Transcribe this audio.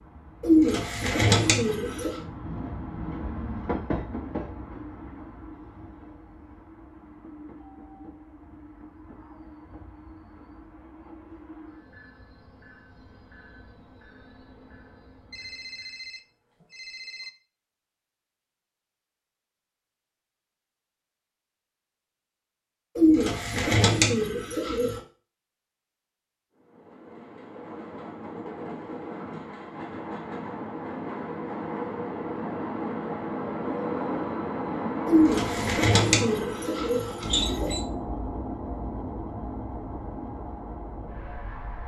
(no speech)